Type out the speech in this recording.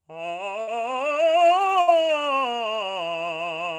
(no speech)